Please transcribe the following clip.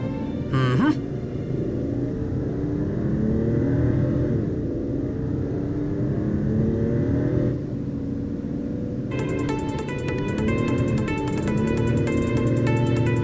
(no speech)